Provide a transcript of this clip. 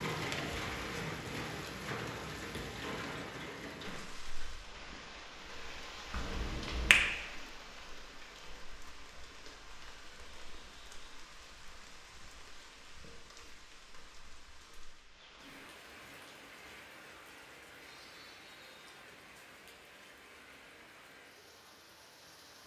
(no speech)